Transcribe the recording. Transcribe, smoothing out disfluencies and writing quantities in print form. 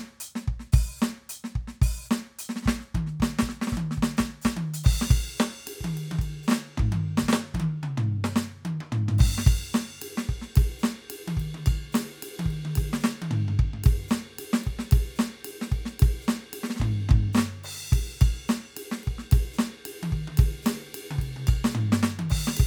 (no speech)